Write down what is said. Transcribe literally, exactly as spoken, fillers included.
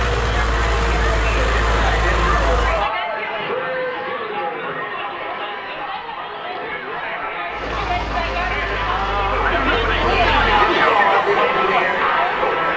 (no speech)